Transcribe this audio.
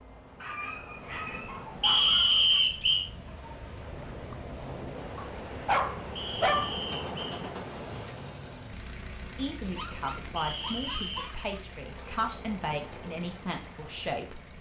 Easily become by a small piece of pastry cut and baked in any fanciful shape.